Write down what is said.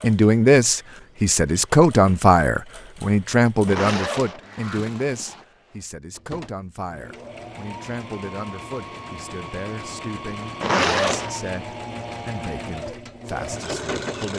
In doing this, he set his coat on fire. When he trampled it underfoot, in doing this, he set his coat on fire. When he trampled it underfoot, he stood there, stooping, eyes set, and vacant, fast asleep.